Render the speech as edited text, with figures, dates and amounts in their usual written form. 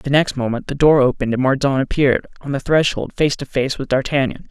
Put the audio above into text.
The next moment, the door opened and Mordaunt appeared on the threshold, face to face with D'Artagnan.